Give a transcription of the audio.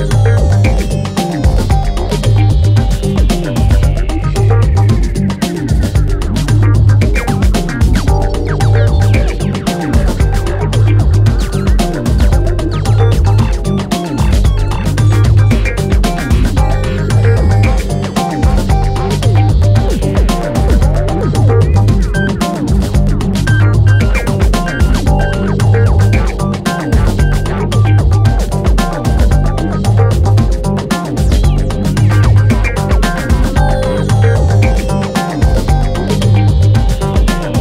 (no speech)